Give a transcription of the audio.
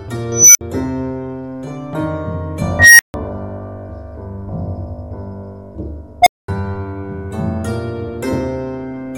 (no speech)